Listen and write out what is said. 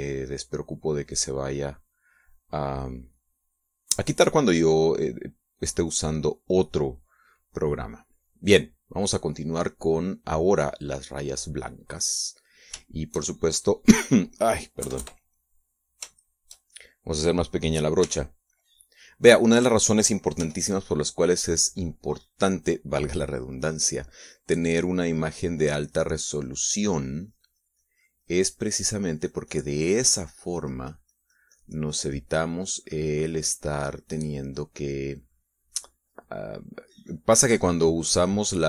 despreocupo de que se vaya a quitar cuando yo esté usando otro programa. Bien, vamos a continuar con ahora las rayas blancas. Y por supuesto, vamos a hacer más pequeña la brocha. Vea, una de las razones importantísimas por las cuales es importante, valga la redundancia, tener una imagen de alta resolución es precisamente porque de esa forma nos evitamos el estar teniendo que... pasa que cuando usamos la